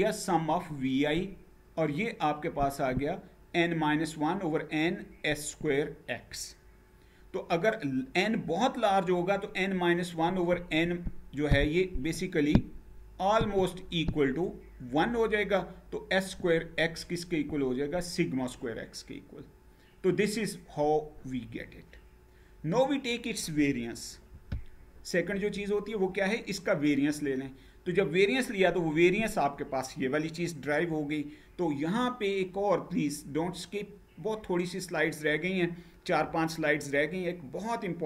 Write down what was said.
यह सम of we आई और ये आपके पास आ गया n-1 over n s square x। तो अगर n बहुत लार्ज होगा तो n-1 ओवर n जो है ये बेसिकली ऑलमोस्ट इक्वल टू 1 हो जाएगा। तो s स्क्वायर x किसके इक्वल हो जाएगा? सिग्मा स्क्वायर x के इक्वल। तो this is how we get it. No we take its variance. Second जो चीज़ होती है वो क्या है? इसका वेरियंस ले लें। तो जब वेरियंस लिया तो वो वेरियंस आपके पास ये वाली चीज़ ड्राइव हो गई। तो यहाँ पे एक और प्लीज़ डोंट स्किप, बहुत थोड़ी सी स्लाइड्स रह गई हैं, 4-5 स्लाइड्स रह गई हैं। एक बहुत इंपॉर्टेंट